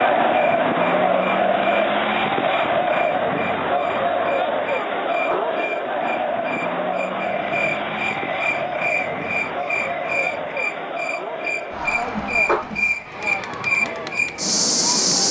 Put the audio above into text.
(no speech)